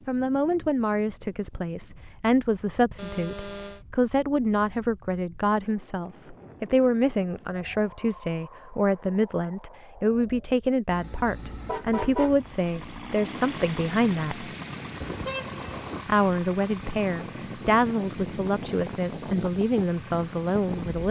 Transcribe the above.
From the moment when Marius took his place, and was the substitute, Cosette would not have regretted God himself. If they were missing on a Shrove Tuesday or at the Mid Lent, it would be taken in bad part, and people would say, "There's something behind that." The wedded pair, dazzled with voluptuousness and believing themselves alone with Elizabeth,